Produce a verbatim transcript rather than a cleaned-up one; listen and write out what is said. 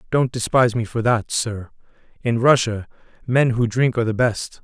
Don't despise me for that, sir. In Russia, men who drink are the best.